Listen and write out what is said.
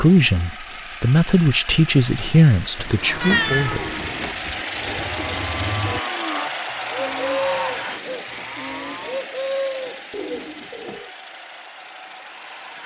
exclusion, the method which teaches adherence to the true order.